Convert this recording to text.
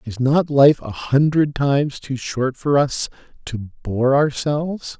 Is not life 100 times too short for us to bore ourselves?